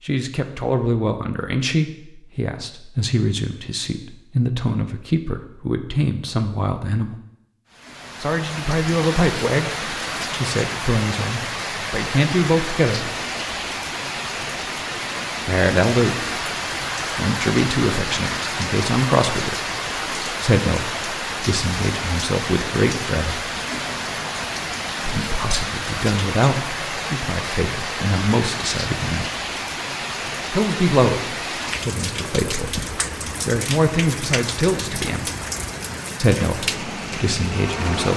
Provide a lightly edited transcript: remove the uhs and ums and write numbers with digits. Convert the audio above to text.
She's kept tolerably well under, ain't she? He asked, as he resumed his seat, in the tone of a keeper who had tamed some wild animal. Sorry to deprive you of a pipe, Wag, she said, filling his own, but you can't do both together. There, that'll do. Don't sure be too affectionate, in case I'm cross with you, said Noah, disengaging himself with great gravity. Couldn't possibly be done without, replied Fatal in a most decided manner. Tills be blowed, said Mr. Faithful. There's more things besides tills to be in, said Noah, disengaging himself